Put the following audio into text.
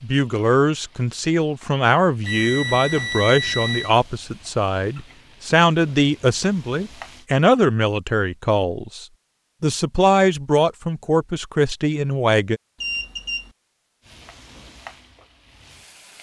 Buglers, concealed from our view by the brush on the opposite side, sounded the assembly and other military calls. The supplies brought from Corpus Christi in wagons